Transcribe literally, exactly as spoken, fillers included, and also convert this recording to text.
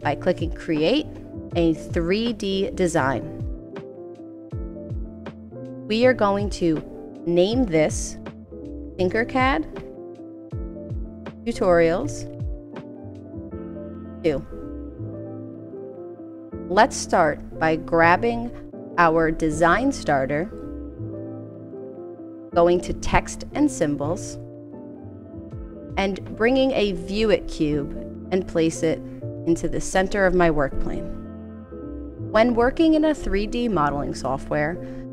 by clicking Create a three D Design. We are going to name this Tinkercad Tutorials two. Let's start by grabbing our design starter, going to Text and Symbols, and bringing a View It cube and place it into the center of my work plane. When working in a three D modeling software,